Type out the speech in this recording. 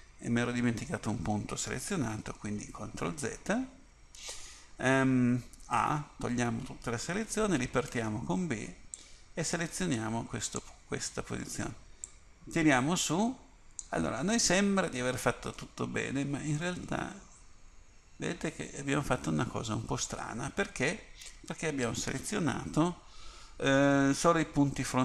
e mi ero dimenticato un punto selezionato, quindi CTRL Z. A, togliamo tutte le selezioni, ripartiamo con B e selezioniamo questa posizione. Tiriamo su. Allora, a noi sembra di aver fatto tutto bene, ma in realtà vedete che abbiamo fatto una cosa un po' strana. Perché? Perché abbiamo selezionato solo i punti frontali.